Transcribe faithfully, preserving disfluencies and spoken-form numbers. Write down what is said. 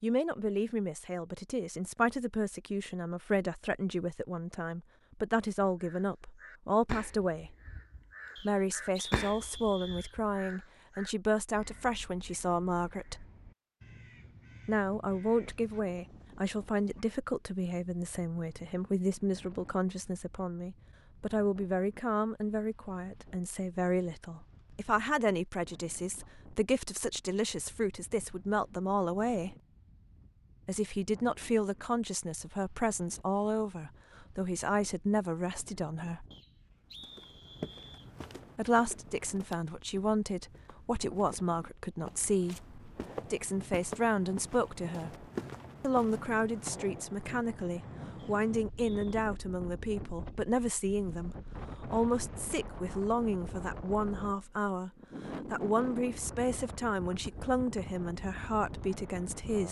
You may not believe me, Miss Hale, but it is, in spite of the persecution I'm afraid I threatened you with at one time. But that is all given up, all passed away. Mary's face was all swollen with crying, and she burst out afresh when she saw Margaret. Now I won't give way. I shall find it difficult to behave in the same way to him with this miserable consciousness upon me, but I will be very calm and very quiet, and say very little. If I had any prejudices, the gift of such delicious fruit as this would melt them all away. As if he did not feel the consciousness of her presence all over, though his eyes had never rested on her. At last Dixon found what she wanted. What it was Margaret could not see. Dixon faced round and spoke to her. Along the crowded streets mechanically, winding in and out among the people, but never seeing them, almost sick with longing for that one half hour, that one brief space of time when she clung to him and her heart beat against his.